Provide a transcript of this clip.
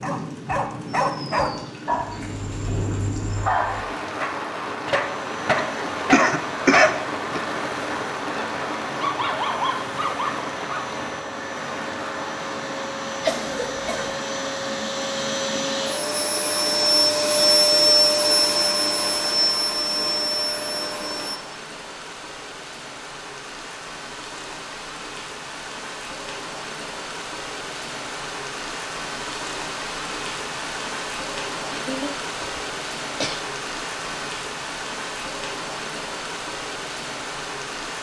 (no speech)